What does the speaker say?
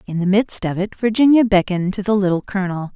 In the midst of it, Virginia beckoned to the Little Colonel.